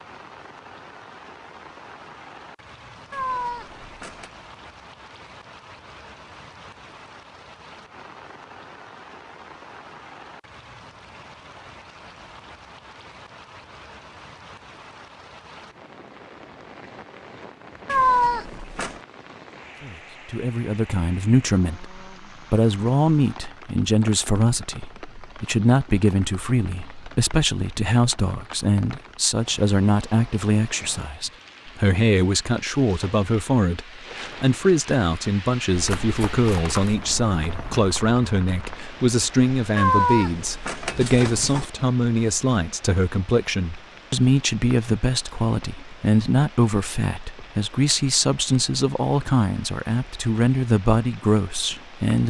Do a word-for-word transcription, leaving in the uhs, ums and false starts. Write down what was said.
To every other kind of nutriment, but as raw meat engenders ferocity, it should not be given too freely, especially to house dogs and such as are not actively exercised. Her hair was cut short above her forehead and frizzed out in bunches of little curls on each side. Close round her neck was a string of amber beads that gave a soft, harmonious light to her complexion. Meat should be of the best quality and not over fat, as greasy substances of all kinds are apt to render the body gross and